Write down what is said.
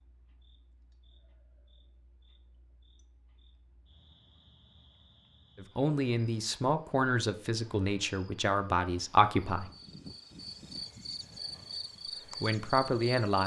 Only in these small corners of physical nature which our bodies occupy. When properly analyzed,